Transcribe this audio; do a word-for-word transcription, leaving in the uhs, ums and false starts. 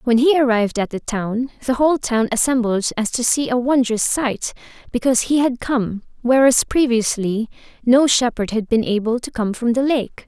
When he arrived at the town, the whole town assembled as to see a wondrous sight, because he had come, whereas previously no shepherd had been able to come from the lake.